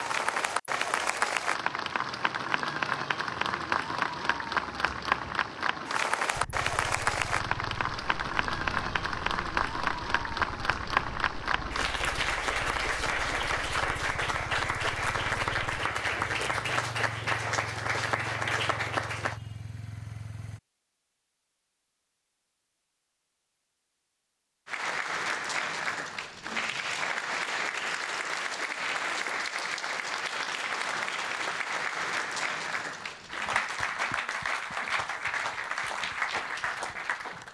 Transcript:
(no speech)